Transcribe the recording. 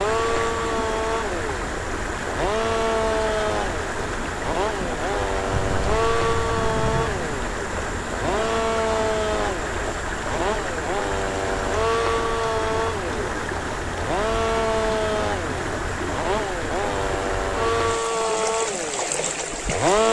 (no speech)